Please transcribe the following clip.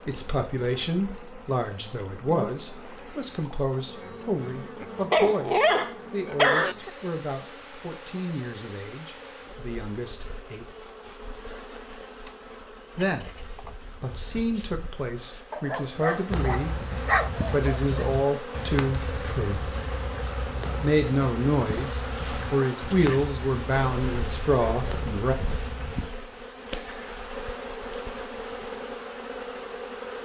Its population, large though it was composed wholly of boys. The oldest were about 14 years of age, the youngest 8. Then a scene took place which is hard to believe, but it is all too true. It made no noise, for its wheels were bound with straw and